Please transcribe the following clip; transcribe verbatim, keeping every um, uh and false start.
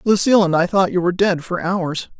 Lucille and I thought you were dead for hours.